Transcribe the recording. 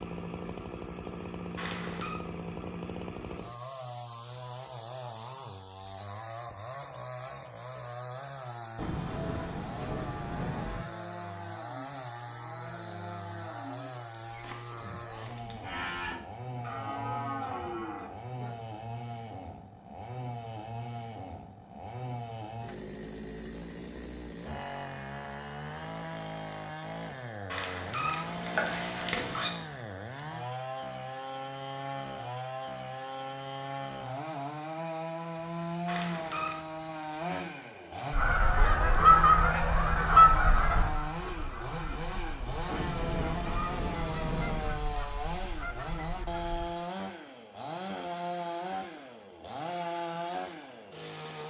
(no speech)